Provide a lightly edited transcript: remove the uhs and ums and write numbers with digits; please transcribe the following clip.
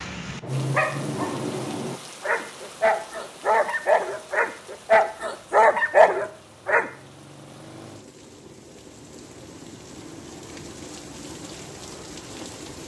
(no speech)